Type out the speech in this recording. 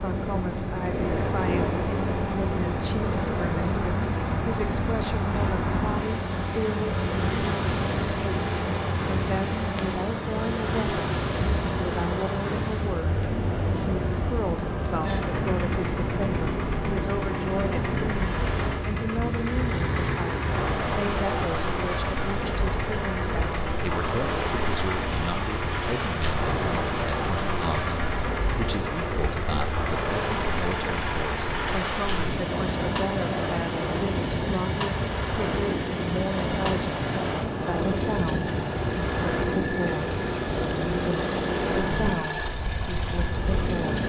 Sarcoma's eye the defiant and insubordinate chieftain for an instant, his expression one of haughty, fearless contempt and hate, and then, without drawing a weapon, without uttering a word, he hurled himself at the throat of his defamer, who was overjoyed at seeing him, and to know the meaning of the fight, faint echoes of which had reached his prison cell. They were careful to preserve the number of fighting men at 1,000, which is equal to that of the present military force. Sarcomas had much the better of the battles. He was stronger, quicker, and more intelligent. Without a sound, he slipped to the floor. The sound, he slipped to the floor.